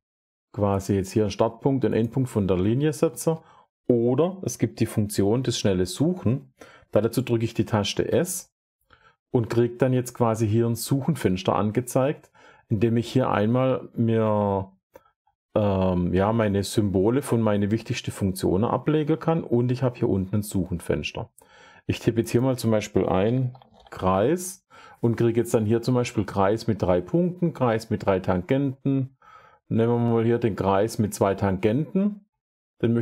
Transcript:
quasi jetzt hier einen Startpunkt und Endpunkt von der Linie setzen. Oder es gibt die Funktion des schnelle Suchen. Dazu drücke ich die Taste S und kriege dann jetzt quasi hier ein Suchenfenster angezeigt, indem ich hier einmal mir meine Symbole von meinen wichtigsten Funktionen ablegen kann und ich habe hier unten ein Suchenfenster. Ich tippe jetzt hier mal zum Beispiel ein Kreis und kriege jetzt dann hier zum Beispiel Kreis mit 3 Punkten, Kreis mit 3 Tangenten. Nehmen wir mal hier den Kreis mit 2 Tangenten.